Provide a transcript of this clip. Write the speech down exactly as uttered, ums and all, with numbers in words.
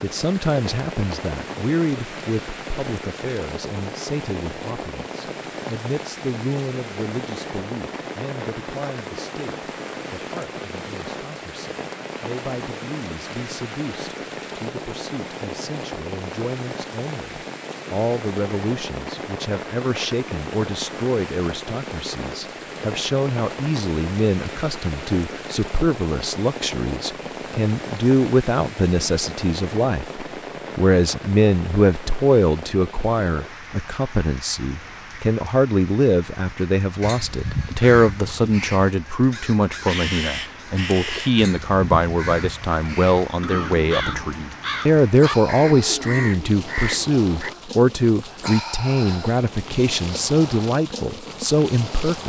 It sometimes happens that, wearied with public affairs and sated with opulence, amidst the ruin of religious belief and the decline of the state, the heart of an aristocracy may by degrees be seduced to the pursuit of sensual enjoyments only. All the revolutions which have ever shaken or destroyed aristocracies have shown how easily men accustomed to superfluous luxuries can do without the necessities of life, whereas men who have toiled to acquire a competency can hardly live after they have lost it. The terror of the sudden charge had proved too much for Mahina, and both he and the carbine were by this time well on their way up a tree. They are therefore always straining to pursue or to retain gratifications so delightful, so imperfect,